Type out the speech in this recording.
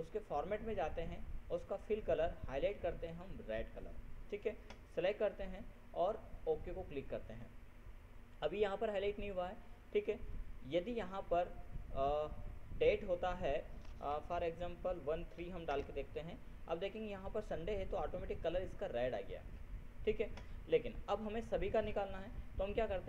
उसके फॉर्मेट में जाते हैं, उसका फिल कलर हाईलाइट करते हैं हम रेड कलर, ठीक है। सेलेक्ट करते हैं और ओके को क्लिक करते हैं। अभी यहाँ पर हाईलाइट नहीं हुआ है, ठीक है। यदि यहाँ पर डेट होता है फॉर एग्जांपल 1/3 हम डाल के देखते हैं। अब देखेंगे यहाँ पर संडे है तो ऑटोमेटिक कलर इसका रेड आ गया, ठीक है। लेकिन अब हमें सभी का निकालना है तो हम क्या करते हैं,